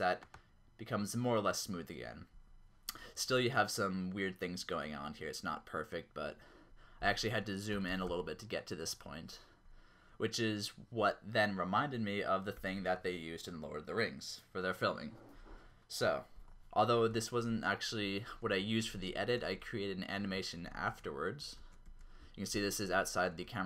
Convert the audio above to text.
that becomes more or less smooth again. Still, you have some weird things going on here. It's not perfect, but I actually had to zoom in a little bit to get to this point, which is what then reminded me of the thing that they used in Lord of the Rings for their filming. So, although this wasn't actually what I used for the edit, I created an animation afterwards. You can see this is outside the camera